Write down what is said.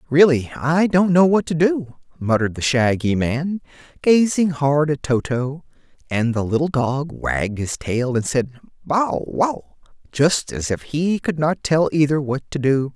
"Really, I don't know what to do," muttered the Shaggy Man, gazing hard at Toto, and the little dog wagged his tail and said, "Bow wow," just as if he could not tell either what to do.